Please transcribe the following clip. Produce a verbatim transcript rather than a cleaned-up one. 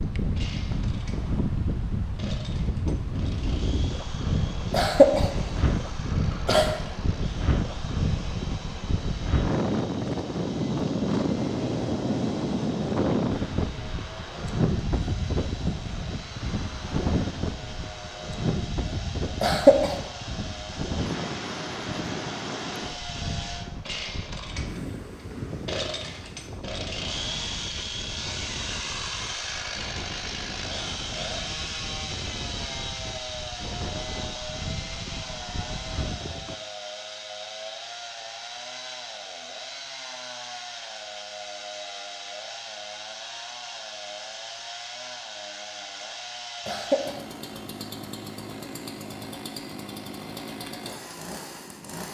(no speech)